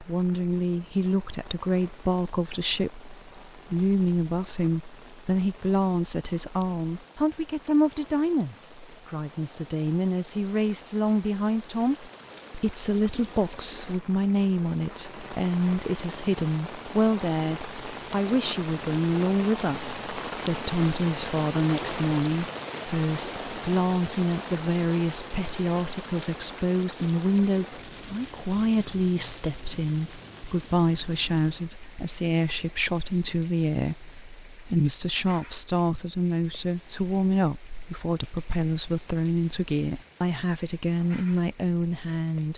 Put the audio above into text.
Wonderingly he looked at the great bulk of the ship looming above him. Then he glanced at his arm. "Can't we get some of the diamonds?" cried Mr. Damon as he raced along behind Tom. "It's a little box with my name on it, and it is hidden." "Well, Dad, I wish you were going along with us," said Tom to his father next morning, first glancing at the various petty articles exposed in the window. "I quietly stepped in." Goodbyes were shouted as the airship shot into the air, and Mr. Sharp started the motor to warm it up before the propellers were thrown into gear. "I have it again in my own hand,"